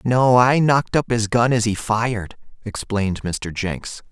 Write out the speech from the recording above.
"No, I knocked up his gun as he fired," explained Mr. Jenks.